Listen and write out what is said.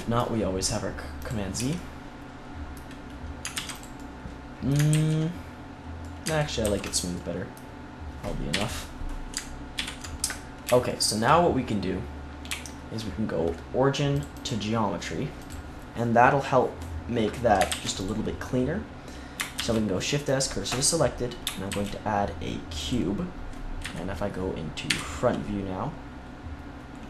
If not, we always have our Command Z. Actually, I like it smooth better. Probably enough. Okay, so now what we can do is we can go origin to geometry, and that'll help make that just a little bit cleaner. So we can go Shift S, cursor is selected, and I'm going to add a cube. And if I go into front view now,